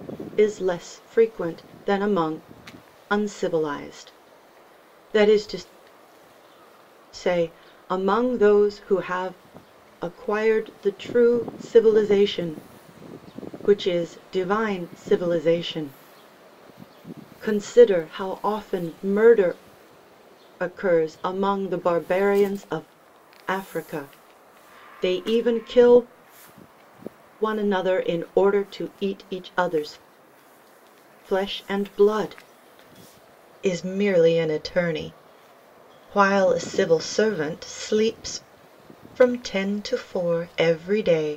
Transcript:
is less frequent than among uncivilized. That is to say, among those who have acquired the true civilization, which is divine civilization. Consider how often murder occurs among the barbarians of Africa. They even kill one another in order to eat each other's flesh and blood. Is merely an attorney, while a civil servant sleeps from 10 to 4 every day